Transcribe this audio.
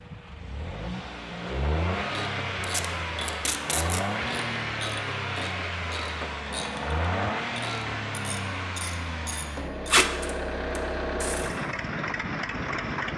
(no speech)